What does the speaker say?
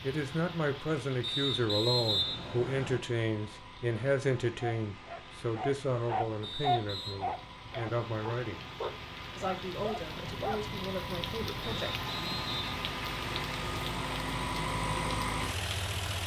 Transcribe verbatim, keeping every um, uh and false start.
It is not my present accuser alone who entertains and has entertained so dishonorable an opinion of me and of my writing. As I grew older, it had always been one of my favorite projects.